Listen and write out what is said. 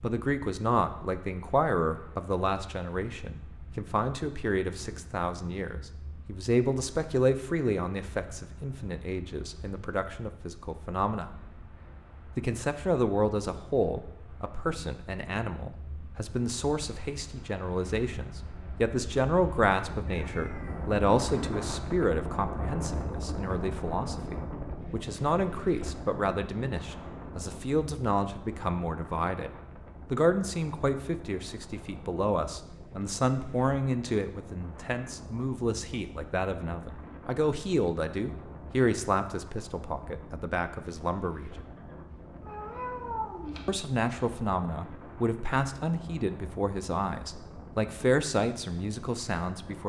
But the Greek was not, like the Inquirer of the last generation, confined to a period of 6,000 years. He was able to speculate freely on the effects of infinite ages in the production of physical phenomena. The conception of the world as a whole, a person, an animal, has been the source of hasty generalizations, yet this general grasp of nature led also to a spirit of comprehensiveness in early philosophy, which has not increased but rather diminished as the fields of knowledge have become more divided. The garden seemed quite 50 or 60 feet below us, and the sun pouring into it with an intense, moveless heat like that of an oven. I go heeled, I do. Here he slapped his pistol pocket at the back of his lumbar region. The course of natural phenomena would have passed unheeded before his eyes, like fair sights or musical sounds before